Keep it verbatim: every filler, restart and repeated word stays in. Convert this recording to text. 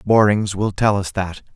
borings will tell us that.